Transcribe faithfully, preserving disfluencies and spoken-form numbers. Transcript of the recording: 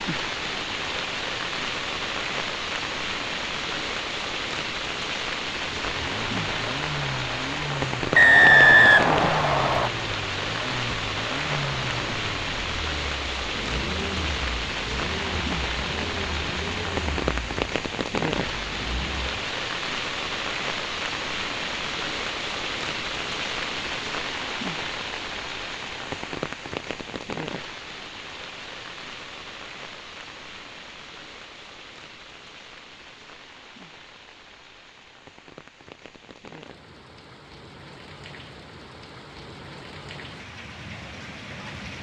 (no speech)